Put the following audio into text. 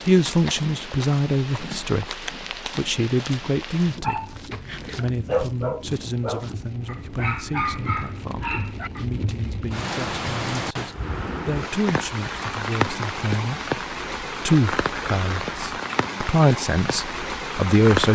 Theo's function was to preside over history, which she did with great dignity, many of the citizens of Athens occupying seats on the platform, the meetings being addressed by the masses. There were two instruments that are worse than a clarinet, two clarinets. The applied sense of the